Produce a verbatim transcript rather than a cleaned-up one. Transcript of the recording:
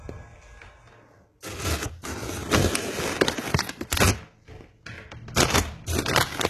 (no speech)